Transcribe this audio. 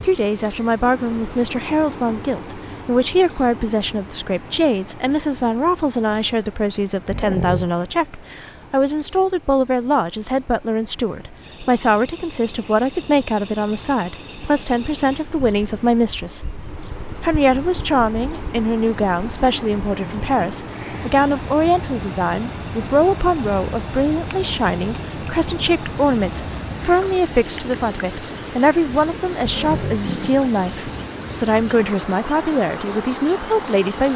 3 days after my bargain with Mr. Harold Van Gilt, in which he acquired possession of the scraped shades, and Mrs. Van Raffles and I shared the proceeds of the $10,000 check, I was installed at Bolivar Lodge as head butler and steward, my salary to consist of what I could make out of it on the side, plus 10% of the winnings of my mistress. Henrietta was charming in her new gown, specially imported from Paris, a gown of oriental design, with row upon row of brilliantly shining, crescent-shaped ornaments firmly affixed to the front of it, and every one of them as sharp as a steel knife. So that I am going to risk my popularity with these Newport ladies by